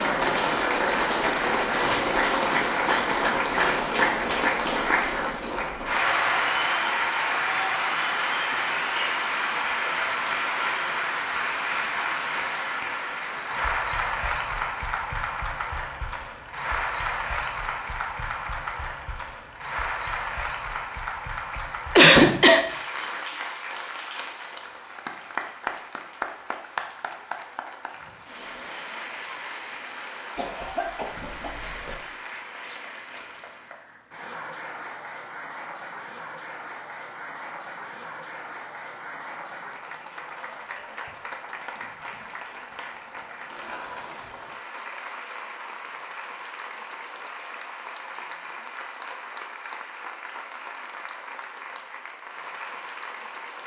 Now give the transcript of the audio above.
(no speech)